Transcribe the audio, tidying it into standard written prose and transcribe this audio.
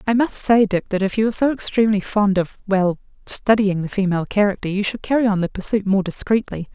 I must say, Dick, that if you are so extremely fond of, well, studying the female character, you should carry on the pursuit more discreetly.